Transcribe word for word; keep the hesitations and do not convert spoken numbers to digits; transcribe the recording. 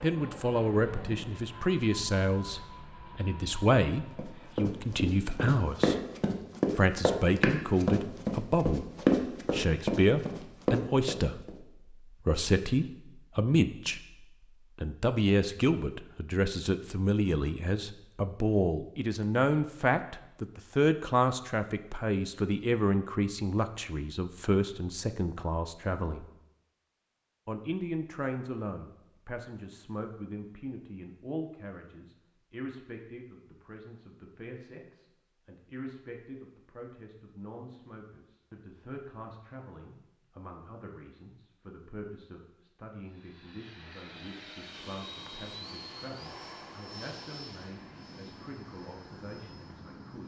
then would follow a repetition of his previous sales, and in this way he would continue for hours. Francis Bacon called it a bubble, Shakespeare an oyster, Rossetti a midge, and W S Gilbert addresses it familiarly as a ball. It is a known fact that the third-class traffic pays for the ever-increasing luxuries of first and second-class travelling. On Indian trains alone, passengers smoke with impunity in all carriages, irrespective of the presence of the fair sex and irrespective of the protest of non-smokers. To third-class travelling, among other reasons, for the purpose of studying the conditions under which this class of passengers travel, I have naturally made as critical observations as I could.